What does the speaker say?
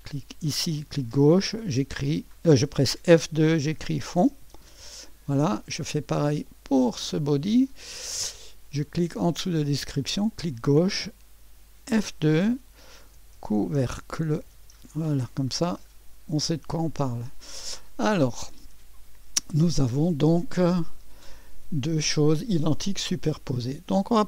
clic ici, clic gauche, je presse F2, j'écris fond. Voilà, je fais pareil pour ce body. Je clique en dessous de description, clic gauche, F2, couvercle. Voilà, comme ça, on sait de quoi on parle. Alors, nous avons donc deux choses identiques superposées. Donc, on va